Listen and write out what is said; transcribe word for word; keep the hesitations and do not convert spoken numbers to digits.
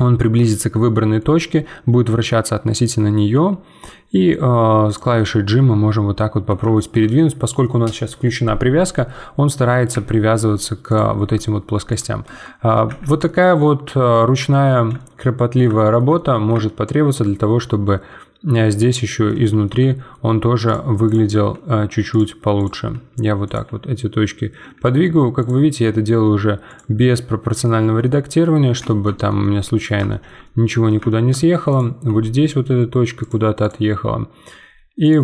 он приблизится к выбранной точке, будет вращаться относительно нее, и э, с клавишей G мы можем вот так вот попробовать передвинуть. Поскольку у нас сейчас включена привязка, он старается привязываться к вот этим вот плоскостям. Э, вот такая вот э, ручная кропотливая работа может потребоваться для того, чтобы э, здесь еще изнутри он тоже выглядел э, чуть-чуть получше. Я вот так вот эти точки подвигаю. Как вы видите, я это делаю уже без пропорционального редактирования, чтобы там у меня случайно ничего никуда не съехало. Вот здесь вот эта точка куда-то отъехала. И